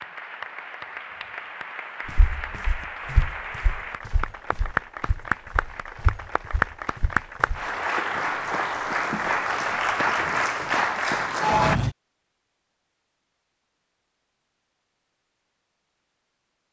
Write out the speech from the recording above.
(no speech)